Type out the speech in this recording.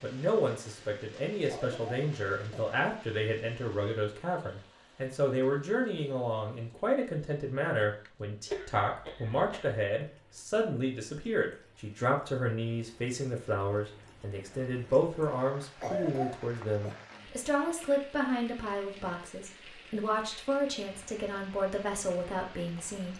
but no one suspected any especial danger until after they had entered Ruggedo's cavern, and so they were journeying along in quite a contented manner when Tik-Tok, who marched ahead, suddenly disappeared. She dropped to her knees facing the flowers and extended both her arms pleadingly towards them. Estrella slipped behind a pile of boxes and watched for a chance to get on board the vessel without being seen.